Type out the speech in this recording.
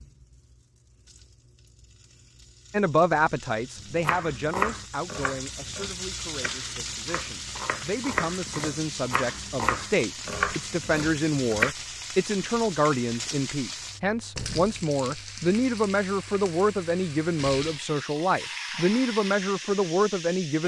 And above appetites, they have a generous, outgoing, assertively courageous disposition. They become the citizen subjects of the state, its defenders in war, its internal guardians in peace. Hence, once more, the need of a measure for the worth of any given mode of social life, the need of a measure for the worth of any given